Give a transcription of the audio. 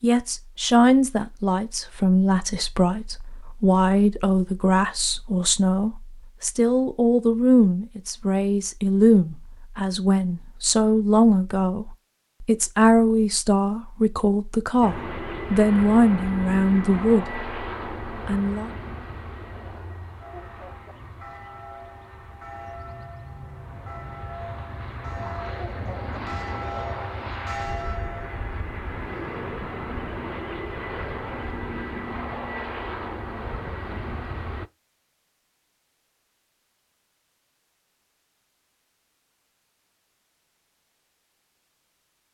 Yet shines that light from lattice bright, wide o'er the grass or snow? Still all the room its rays illume, as when, so long ago, its arrowy star recalled the car, then winding round the wood, and light.